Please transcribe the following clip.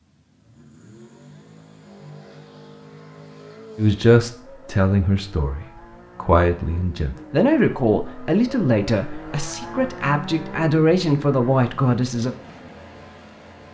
She was just telling her story, quietly and gently. Then I recall, a little later, a secret abject adoration for the white goddesses of